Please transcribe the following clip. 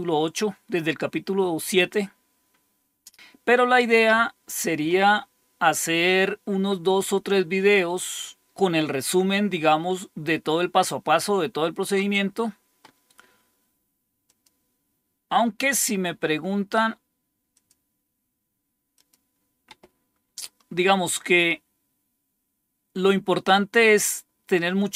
8, desde el capítulo 7, pero la idea sería hacer unos 2 o 3 videos con el resumen, digamos, de todo el paso a paso, de todo el procedimiento. Aunque si me preguntan, digamos que lo importante es tener mucho